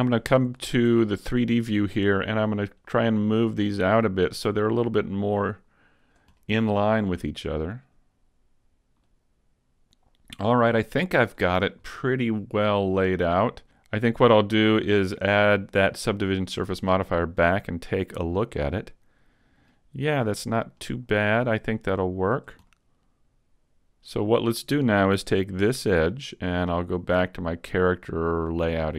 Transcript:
I'm going to come to the 3D view here, and I'm going to try and move these out a bit so they're a little bit more in line with each other. All right, I think I've got it pretty well laid out. I think what I'll do is add that subdivision surface modifier back and take a look at it. Yeah, that's not too bad. I think that'll work. So what let's do now is take this edge, and I'll go back to my character layout